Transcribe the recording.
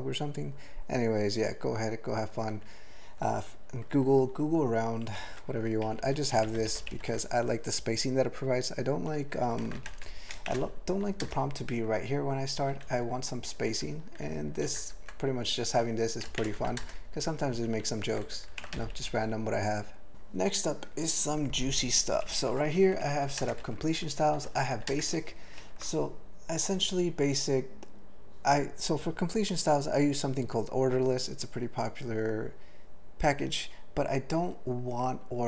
or something. Anyways, yeah, go ahead, go have fun. Google around whatever you want. I just have this because I like the spacing that it provides. I don't like don't like the prompt to be right here when I start. I want some spacing, and this pretty much just having this is pretty fun because sometimes it makes some jokes, you know, just random what I have. Next up is some juicy stuff. So right here I have set up completion styles. I have basic. So essentially basic, so for completion styles I use something called orderless. It's a pretty popular package, but I don't want order.